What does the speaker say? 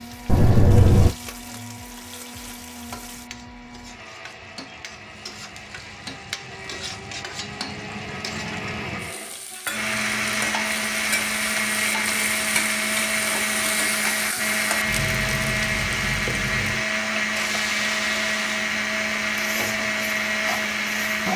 (no speech)